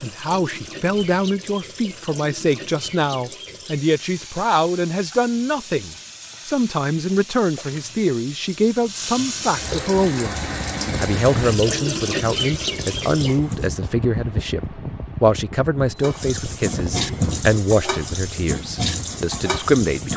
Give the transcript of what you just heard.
and how she fell down at your feet for my sake just now, and yet she's proud and has done nothing. Sometimes in return for his theories she gave out some fact of her own life. I beheld her emotions with a countenance as unmoved as the figurehead of a ship, while she covered my still face with kisses and washed it with her tears. To discriminate between